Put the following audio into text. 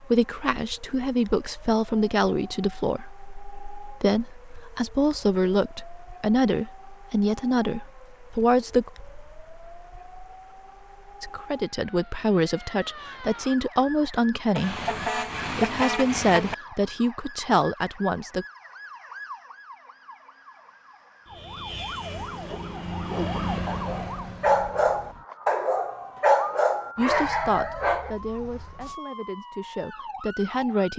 With a crash 2 heavy books fell from the gallery to the floor. Then, as Borlsover looked, another, and yet another, towards the credited with powers of touch that seemed almost uncanny. It has been said that he could tell at once the Eustace thought that there was ample evidence to show that the handwriting